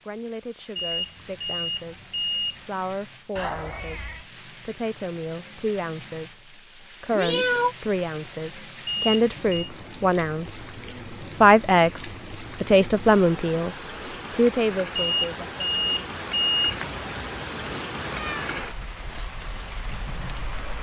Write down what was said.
Granulated sugar, 6 ounces. Flour, 4 ounces. Potato meal, 2 ounces. Currants, 3 ounces. Candied fruits, 1 ounce. 5 eggs, a taste of lemon peel, 2 tablespoons of butter.